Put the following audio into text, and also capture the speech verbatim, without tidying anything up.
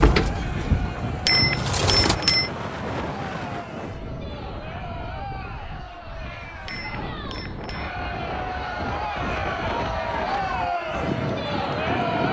(no speech)